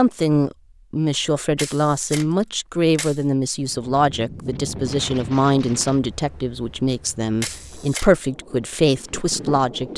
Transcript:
Something, Monsieur Frederick Larsen, much graver than the misuse of logic, the disposition of mind in some detectives which makes them, in perfect good faith, twist logic